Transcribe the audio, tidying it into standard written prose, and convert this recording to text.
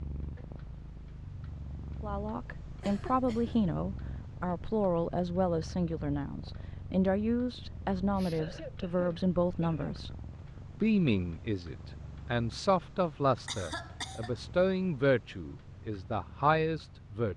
Tlaloc and probably Hino are plural as well as singular nouns, and are used as nominatives to verbs in both numbers. Beaming is it, and soft of luster, a bestowing virtue is the highest virtue.